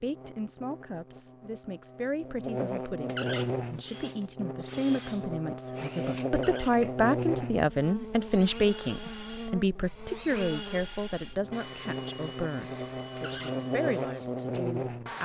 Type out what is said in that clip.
Baked in small cups, this makes very pretty little puddings, and should be eaten with the same accompaniments as a bun. Put the pie back into the oven and finish baking, and be particularly careful that it does not catch or burn, which is very liable to do